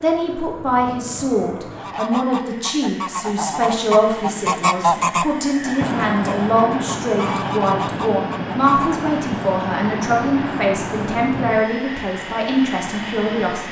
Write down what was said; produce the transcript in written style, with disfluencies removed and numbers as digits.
Then he put by his sword, and one of the chiefs, whose special office it was, put into his hand a long, straight, white wand. Martha was waiting for her, and the trouble in her face had been temporarily replaced by interest and curiosity.